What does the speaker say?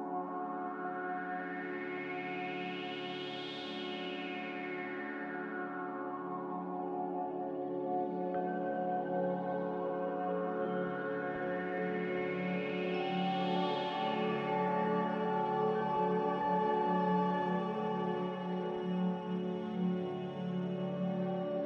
(no speech)